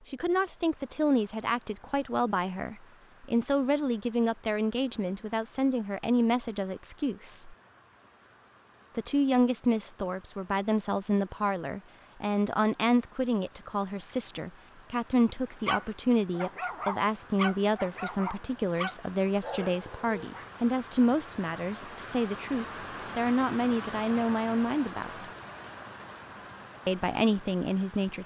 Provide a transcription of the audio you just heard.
She could not think the Tilneys had acted quite well by her, in so readily giving up their engagement without sending her any message of excuse. The 2 youngest Miss Thorpes were by themselves in the parlour, and on Anne's quitting it to call her sister, Catherine took the opportunity of asking the other for some particulars of their yesterday's party. And as to most matters, to say the truth, there are not many that I know my own mind about. By anything in his nature